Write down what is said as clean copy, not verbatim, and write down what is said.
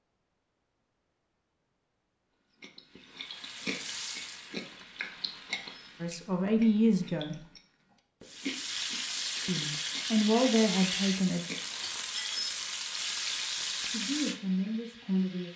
Of 80 years ago, and Waldo had taken a severe tremendous quantity of